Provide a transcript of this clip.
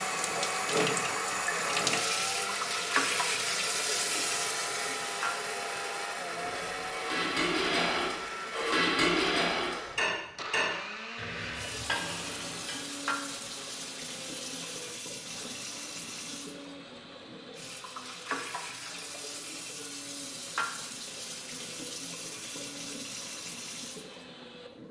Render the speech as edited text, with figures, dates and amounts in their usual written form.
(no speech)